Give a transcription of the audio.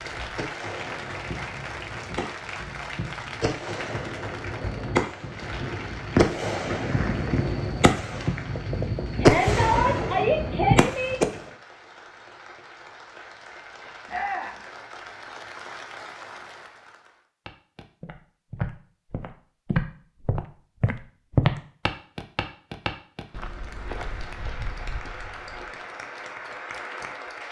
(no speech)